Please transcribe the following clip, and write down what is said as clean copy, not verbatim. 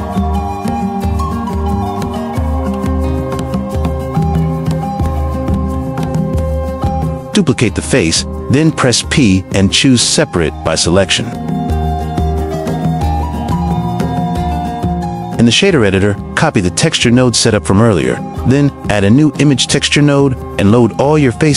Duplicate the face, then press P and choose Separate by selection. In the shader editor, copy the texture node setup from earlier, then add a new image texture node and load all your face